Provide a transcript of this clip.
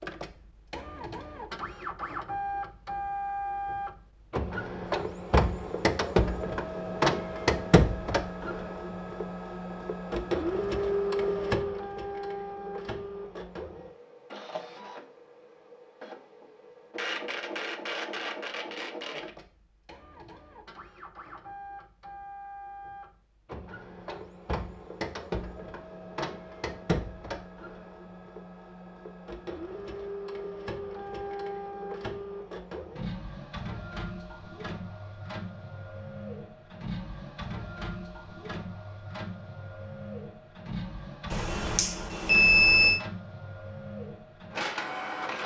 (no speech)